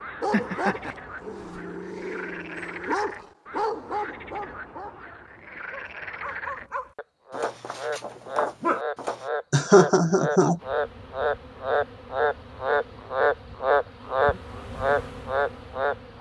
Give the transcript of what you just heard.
(no speech)